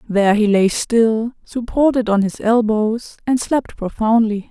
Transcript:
There he lay still, supported on his elbows, and slept profoundly.